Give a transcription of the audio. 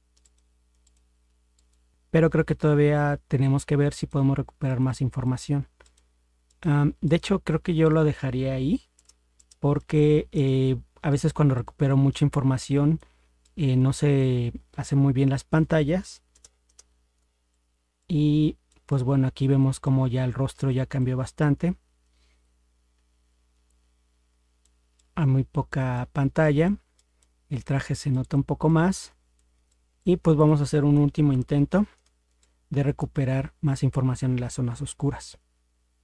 Pero creo que todavía tenemos que ver si podemos recuperar más información. De hecho, creo que yo lo dejaría ahí. Porque a veces cuando recupero mucha información no se hacen muy bien las pantallas. Y pues bueno, aquí vemos como ya el rostro ya cambió bastante. A muy poca pantalla. El traje se nota un poco más. Y pues vamos a hacer un último intento de recuperar más información en las zonas oscuras.